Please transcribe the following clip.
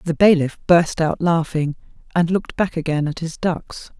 The bailiff burst out laughing, and looked back again at his ducks.